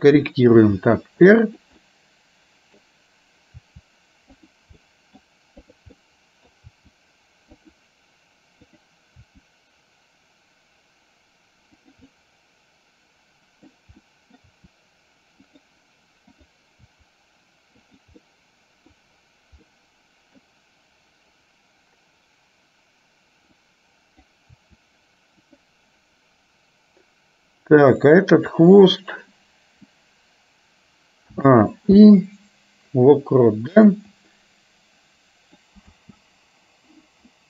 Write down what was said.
Корректируем так R. Так, а этот хвост и локроден.